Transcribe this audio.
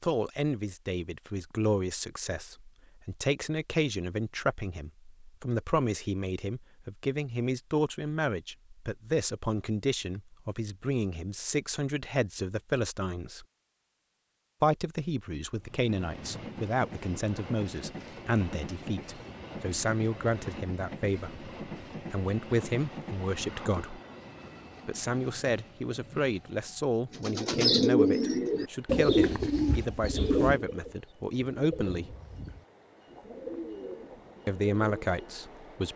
Saul envies David for his glorious success, and takes an occasion of entrapping him, from the promise he made him of giving him his daughter in marriage, but this upon condition of his bringing him 600 heads of the Philistines. Fight of the Hebrews with the Canaanites without the consent of Moses, and their defeat. So Samuel granted him that favor, and went with him and worshipped God. But Samuel said he was afraid lest Saul, when he came to know of it, should kill him, either by some private method or even openly. Of the Amalekites was